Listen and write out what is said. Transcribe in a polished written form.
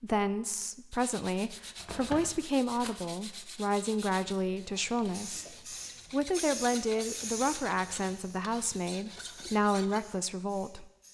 Thence, presently, her voice became audible, rising gradually to shrillness. With it there blended the rougher accents of the housemaid, now in reckless revolt.